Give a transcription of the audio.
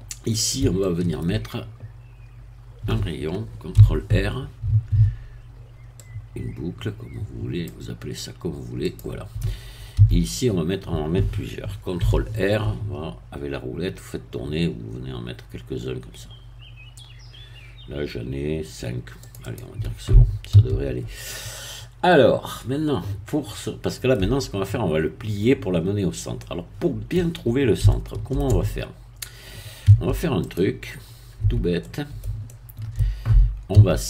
Ici, on va venir mettre un rayon, CTRL R, une boucle, comme vous voulez, vous appelez ça comme vous voulez, voilà. Et ici, on va en mettre plusieurs. CTRL R, voilà, avec la roulette, vous faites tourner, vous venez en mettre quelques-uns comme ça. Là, j'en ai 5. Allez, on va dire que c'est bon, ça devrait aller. Alors, maintenant, parce que là, maintenant, ce qu'on va faire, on va le plier pour l'amener au centre. Alors, pour bien trouver le centre, comment on va faire? On va faire un truc tout bête. On va